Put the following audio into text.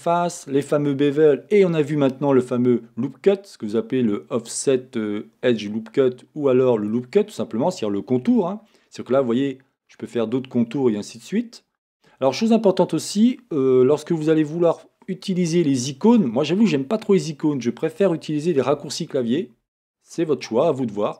face, les fameux bevel, et on a vu maintenant le fameux loop cut, ce que vous appelez le offset edge loop cut, ou alors le loop cut, tout simplement, c'est-à-dire le contour. Hein. C'est-à-dire que là, vous voyez, je peux faire d'autres contours et ainsi de suite. Alors, chose importante aussi, lorsque vous allez vouloir utiliser les icônes, moi j'avoue que j'aime pas trop les icônes, je préfère utiliser les raccourcis clavier. C'est votre choix, à vous de voir.